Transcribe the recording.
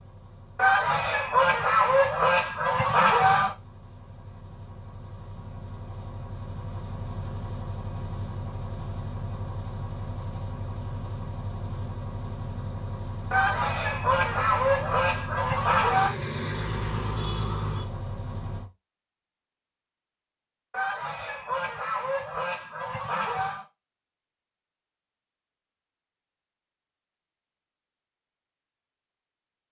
(no speech)